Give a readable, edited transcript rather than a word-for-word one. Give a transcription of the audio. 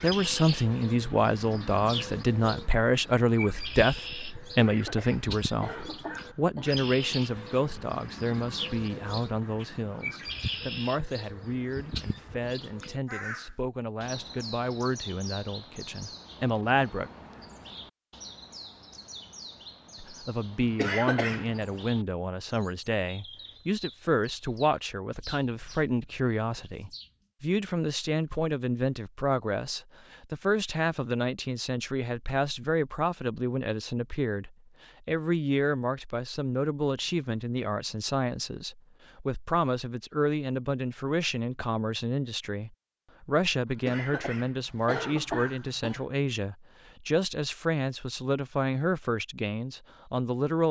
There was something in these wise old dogs that did not perish utterly with death, Emma used to think to herself. What generations of ghost dogs there must be out on those hills, that Martha had reared and fed and tended and spoken a last goodbye word to in that old kitchen. Emma Ladbruk, of a bee wandering in at a window on a summer's day, used at first to watch her with a kind of frightened curiosity. Viewed from the standpoint of inventive progress, the first half of the 19th century had passed very profitably when Edison appeared. Every year marked by some notable achievement in the arts and sciences, with promise of its early and abundant fruition in commerce and industry. Russia began her tremendous march eastward into Central Asia, just as France was solidifying her first gains on the literal